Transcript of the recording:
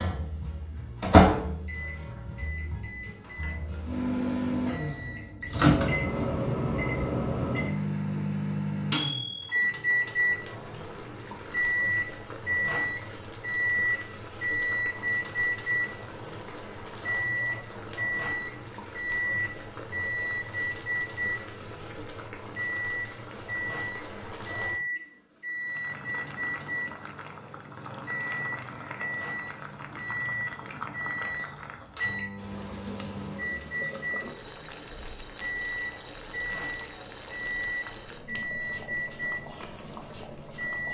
(no speech)